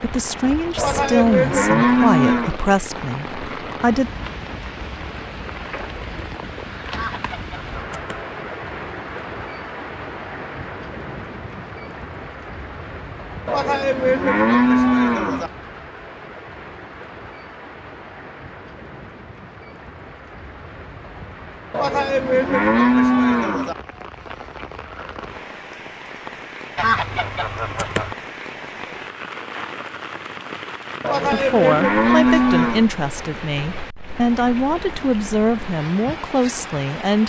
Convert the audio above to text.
but the strange stillness and quiet oppressed me. I did before, my victim interested me, and I wanted to observe him more closely and